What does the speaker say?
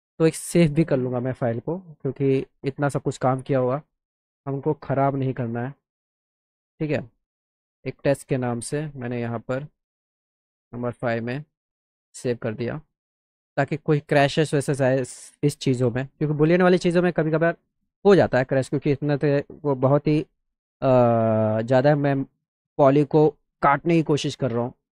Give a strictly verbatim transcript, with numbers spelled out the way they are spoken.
तो एक सेव भी कर लूँगा मैं फ़ाइल को, क्योंकि इतना सब कुछ काम किया हुआ हमको ख़राब नहीं करना है। ठीक है, एक टेस्ट के नाम से मैंने यहाँ पर नंबर फाइव में सेव कर दिया, ताकि कोई क्रैशेस वैसे जाए इस चीज़ों में, क्योंकि बुलियन वाली चीज़ों में कभी कभार हो जाता है क्रैश, क्योंकि इतना तो वो बहुत ही ज़्यादा मैं पॉली को काटने की कोशिश कर रहा हूँ,